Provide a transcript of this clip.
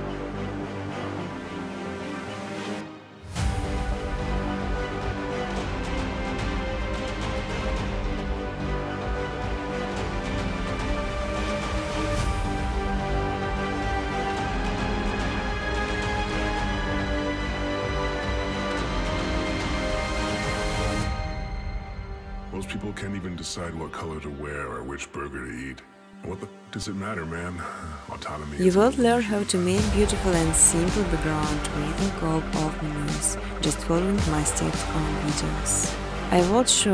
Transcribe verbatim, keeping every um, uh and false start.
Most people can't even decide what color to wear or which burger to eat. What the f does it matter, man? Autonomy. You will learn how to make beautiful and simple background with the help of menus, just following my steps on videos. I will show